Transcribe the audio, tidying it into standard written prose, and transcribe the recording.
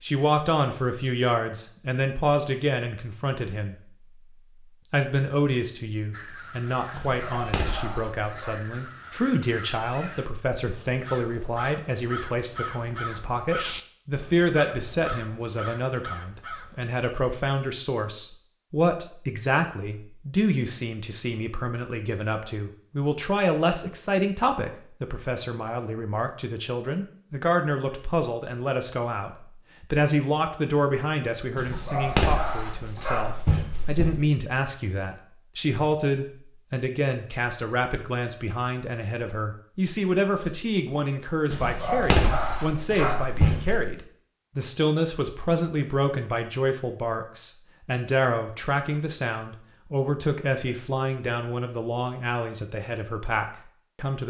She walked on for a few yards, and then paused again and confronted him. "I've been odious to you, and not quite honest," she broke out suddenly. "True, dear child," the Professor thankfully replied as he replaced the coins in his pocket. The fear that beset him was of another kind, and had a profounder source. "What, exactly, do you seem to see me permanently given up to?" "We will try a less exciting topic," the Professor mildly remarked to the children. The gardener looked puzzled and let us go out, but as he locked the door behind us we heard him singing thoughtfully to himself. "I didn't mean to ask you that." She halted and again cast a rapid glance behind and ahead of her. "You see, whatever fatigue one incurs by carrying, one saves by being carried." The stillness was presently broken by joyful barks, and Darrow, tracking the sound, overtook Effie flying down one of the long alleys at the head of her pack. "Come to the